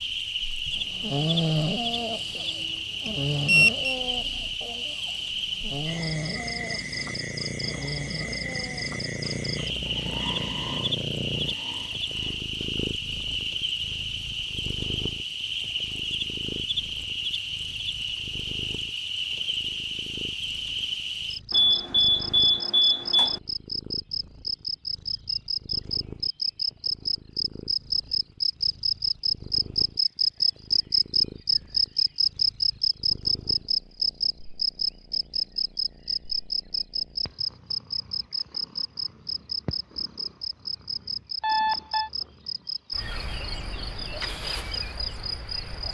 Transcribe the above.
(no speech)